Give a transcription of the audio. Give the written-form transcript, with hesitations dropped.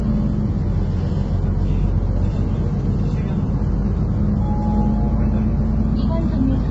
(no speech)